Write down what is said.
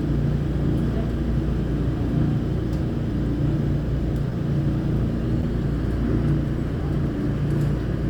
(no speech)